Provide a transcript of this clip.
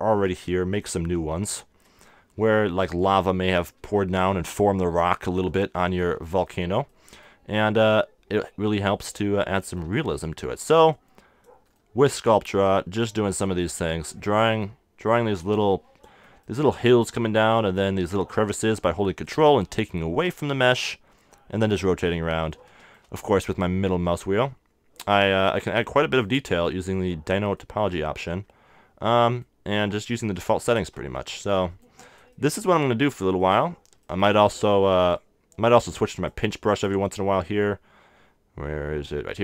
already here, make some new ones, where like lava may have poured down and formed the rock a little bit on your volcano, and it really helps to add some realism to it. So with Sculptra, just doing some of these things, drawing these little hills coming down, and then these little crevices by holding control and taking away from the mesh, and then just rotating around. Of course, with my middle mouse wheel, I can add quite a bit of detail using the Dino Topology option, and just using the default settings pretty much. So this is what I'm going to do for a little while. I might also switch to my pinch brush every once in a while here. Where is it? Right here.